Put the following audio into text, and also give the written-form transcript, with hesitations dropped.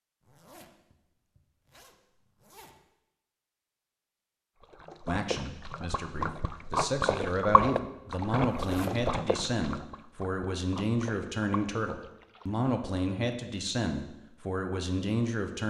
Action, Mr. Brief. The sexes are about even. The monoplane had to descend, for it was in danger of turning turtle. The monoplane had to descend, for it was in danger of turning